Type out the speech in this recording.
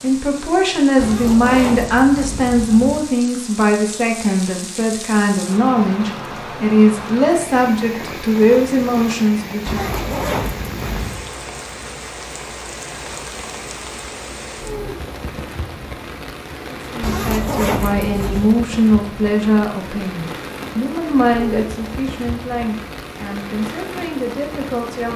In proportion as the mind understands more things by the second and third kind of knowledge, it is less subject to those emotions which are affected by any emotional pleasure or pain. Human mind at sufficient length and considering the difficulty of